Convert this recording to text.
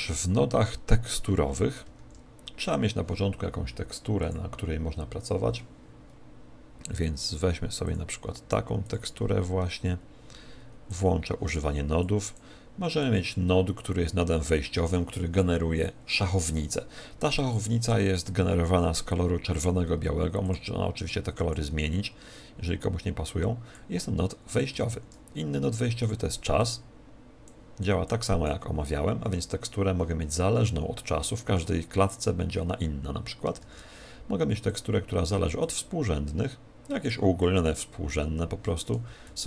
W nodach teksturowych trzeba mieć na początku jakąś teksturę, na której można pracować, więc weźmy sobie na przykład taką teksturę właśnie, włączę używanie nodów. Możemy mieć nod, który jest nodem wejściowym, który generuje szachownicę. Ta szachownica jest generowana z koloru czerwonego, białego. Można oczywiście te kolory zmienić, jeżeli komuś nie pasują. Jest to nod wejściowy. Inny nod wejściowy to jest czas. Działa tak samo jak omawiałem, a więc teksturę mogę mieć zależną od czasu. W każdej klatce będzie ona inna na przykład. Mogę mieć teksturę, która zależy od współrzędnych. Jakieś uogólnione współrzędne po prostu są